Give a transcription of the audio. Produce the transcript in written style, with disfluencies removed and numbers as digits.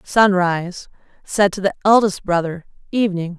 Sunrise, said to the eldest brother, Evening.